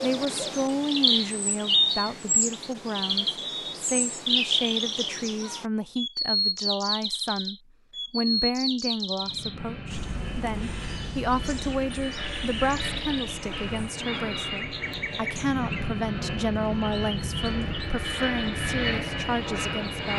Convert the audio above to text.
They were strolling leisurely about the beautiful grounds, safe in the shade of the trees from the heat of the July sun, when Baron Dangloss approached. Then he offered to wager the brass candlestick against her bracelet. I cannot prevent General Marlanx from preferring serious charges against Belle